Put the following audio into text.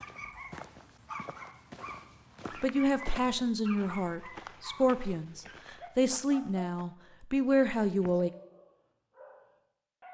But you have passions in your heart, scorpions. They sleep now. Beware how you awake.